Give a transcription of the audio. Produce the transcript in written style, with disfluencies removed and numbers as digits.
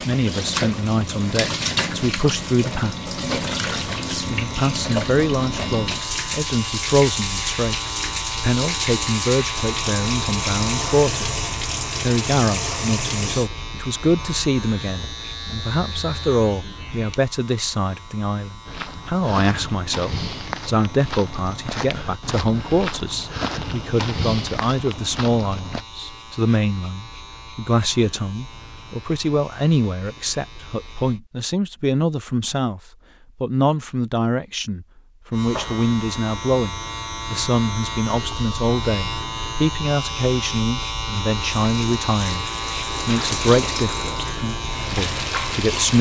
Many of us spent the night on deck as we pushed through the pack. We had passed some very large floes, evidently frozen in the strait. Pennell, taking verge plate bearings on bow and quarter. Terry Garrard motoring us up. It was good to see them again, and perhaps after all, we are better this side of the island. How, I ask myself, is our depot party to get back to home quarters? We could have gone to either of the small islands, to the mainland, the Glacier Tongue, or pretty well anywhere except Hut Point. There seems to be another from south, but none from the direction from which the wind is now blowing. The sun has been obstinate all day, peeping out occasionally and then shyly retiring. It makes a great difference to get smooth